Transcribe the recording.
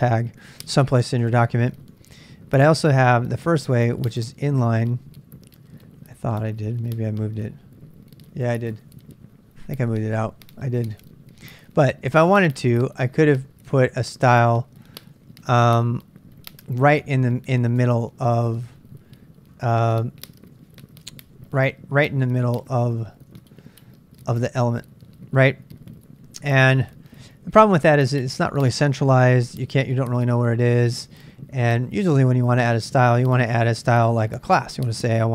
tag someplace in your document. But I also have the first way, which is inline. I thought I did. Maybe I moved it. Yeah, I did. I think I moved it out. I did. But if I wanted to, I could have put a style right in the middle of right in the middle of the element, right? And the problem with that is it's not really centralized. You don't really know where it is. And usually when you want to add a style, you want to add a style like a class. You want to say, I